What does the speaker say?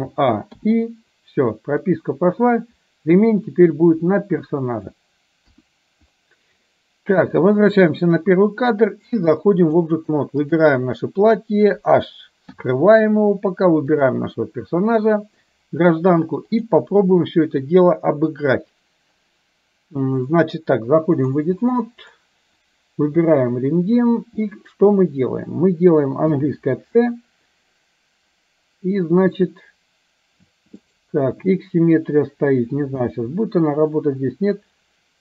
А. И все, прописка пошла. Ремень теперь будет на персонаже. Так, возвращаемся на первый кадр и заходим в Object Mode. Выбираем наше платье, H. Скрываем его пока, выбираем нашего персонажа, гражданку, и попробуем все это дело обыграть. Значит так, заходим в Edit Mode, выбираем рентген, и что мы делаем? Мы делаем английское C, и значит, так, X-симметрия стоит, не знаю, сейчас будет она работать, здесь нет.